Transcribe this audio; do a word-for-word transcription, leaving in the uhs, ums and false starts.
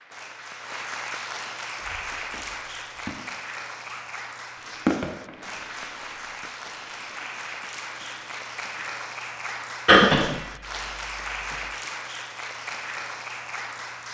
(no speech)